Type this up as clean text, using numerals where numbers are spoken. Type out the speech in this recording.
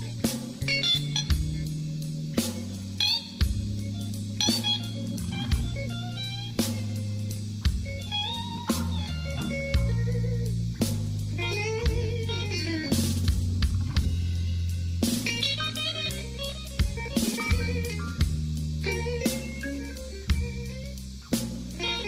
(no speech)